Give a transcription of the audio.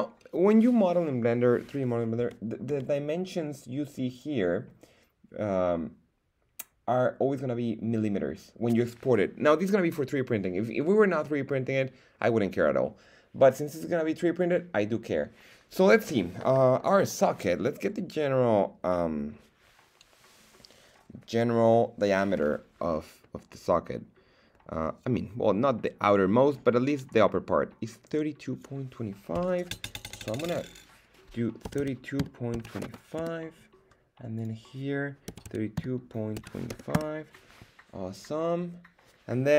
When you model in Blender, 3D model in Blender, the dimensions you see here are always going to be millimeters when you export it. Now, this is going to be for 3D printing. If we were not 3D printing it, I wouldn't care at all. But since it's going to be 3D printed, I do care. So let's see. Our socket, let's get the general diameter of the socket. I mean, well, not the outermost, but at least the upper part is 32.25. So I'm going to do 32.25. And then here, 32.25. Awesome. And then